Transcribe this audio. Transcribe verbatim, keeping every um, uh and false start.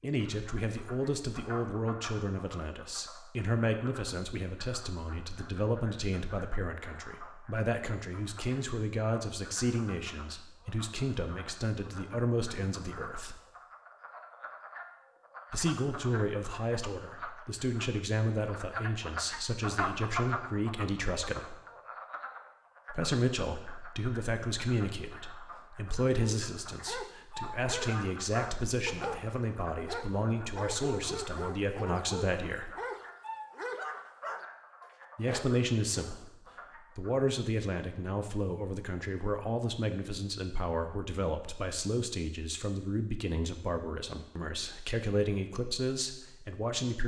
In Egypt, we have the oldest of the Old World children of Atlantis. In her magnificence, we have a testimony to the development attained by the parent country, by that country whose kings were the gods of succeeding nations, and whose kingdom extended to the uttermost ends of the earth. To see gold jewelry of the highest order, the student should examine that of the ancients, such as the Egyptian, Greek, and Etruscan. Professor Mitchell, to whom the fact was communicated, employed his assistants to ascertain the exact position of the heavenly bodies belonging to our solar system on the equinox of that year. The explanation is simple. The waters of the Atlantic now flow over the country where all this magnificence and power were developed by slow stages from the rude beginnings of barbarism, calculating eclipses and watching the